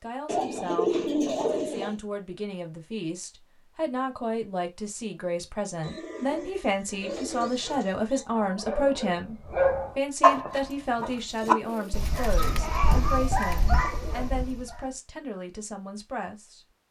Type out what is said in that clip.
Giles himself, since the untoward beginning of the feast, had not quite liked to see Grace present. Then he fancied he saw the shadow of his arms approach him, fancied that he felt these shadowy arms enclose, embrace him, and that he was pressed tenderly to someone's breast.